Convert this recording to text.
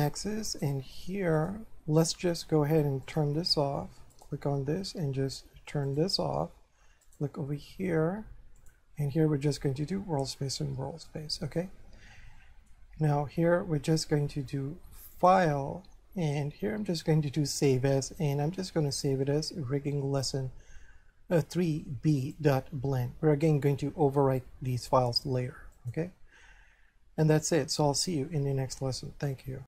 axis, and here let's just go ahead and turn this off. Click on this and just turn this off. Look over here, and here we're just going to do world space and world space. Okay, now here we're just going to do file, and here I'm just going to do save as, and I'm just going to save it as rigging lesson 3b.blend. We're again going to overwrite these files later. Okay, and that's it. So I'll see you in the next lesson. Thank you.